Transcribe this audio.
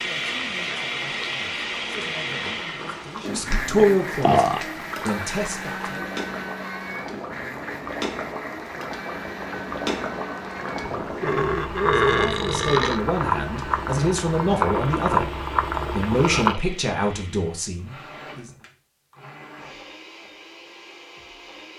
Just toil quality. Then test that. The stage on the one hand, as it is from the novel on the other. The motion picture out-of-door scene